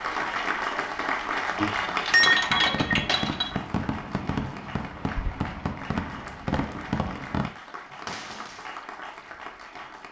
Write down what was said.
(no speech)